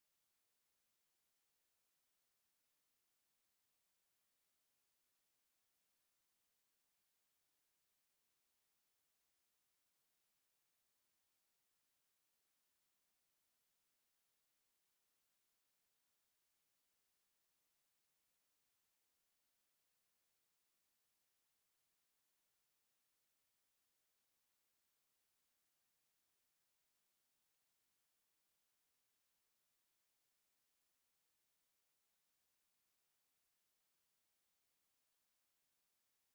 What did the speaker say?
(no speech)